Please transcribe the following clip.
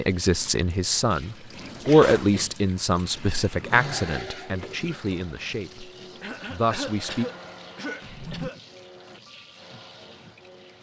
exists in his son, or at least in some specific accident, and chiefly in the shape. Thus we speak